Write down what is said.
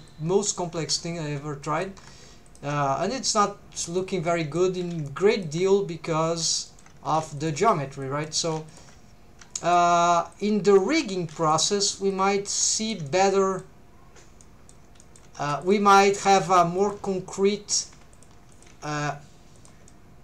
most complex thing I ever tried. And it's not looking very good in great deal because of the geometry, right? So in the rigging process we might see better, we might have a more concrete